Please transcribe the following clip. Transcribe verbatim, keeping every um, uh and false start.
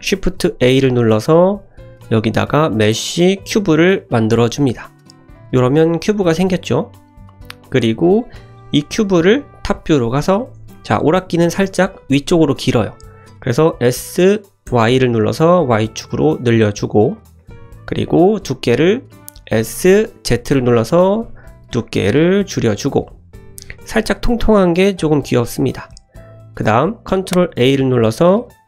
쉬프트 A를 눌러서 여기다가 메쉬 큐브를 만들어 줍니다. 이러면 큐브가 생겼죠. 그리고 이 큐브를 탑뷰로 가서, 자, 오락기는 살짝 위쪽으로 길어요. 그래서 에스 와이를 눌러서 Y축으로 늘려주고, 그리고 두께를 에스 제트를 눌러서 두께를 줄여주고, 살짝 통통한 게 조금 귀엽습니다. 그 다음 컨트롤 A를 눌러서